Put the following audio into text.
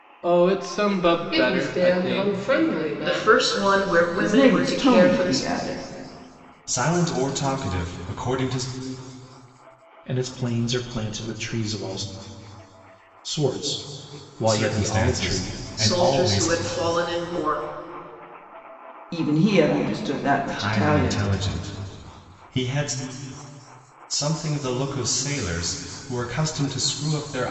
Oh, it's some bub better, I think. Unfriendly, the first one where women were to care for the silent or talkative, according to... And its plains are planted with trees of all sorts, while yet the olive tree, and soldiers who had fallen in war. Even he had understood that much Italian. Intelligent. He had something of the look of sailors who were accustomed to screw up their